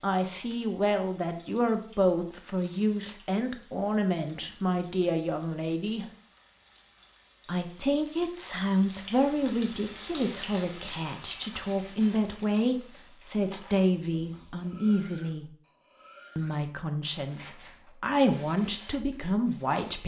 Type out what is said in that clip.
I see well that you are both for use and ornament, my dear young lady." "I think it sounds very ridiculous for a cat to talk in that way," said Davy, uneasily. "My conscience, I want to become white